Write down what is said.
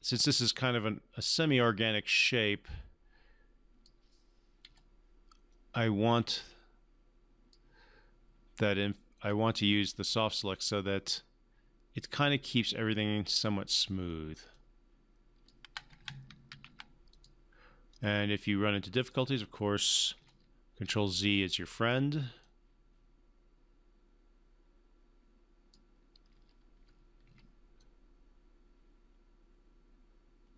since this is kind of a semi-organic shape, I want to use the soft select so that it kind of keeps everything somewhat smooth. And if you run into difficulties, of course, Control Z is your friend.